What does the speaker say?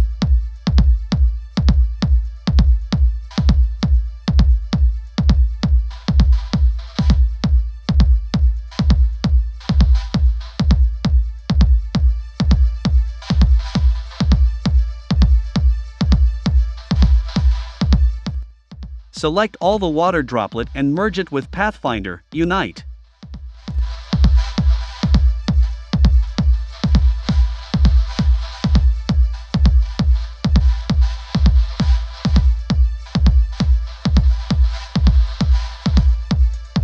Select all the water droplet and merge it with Pathfinder Unite.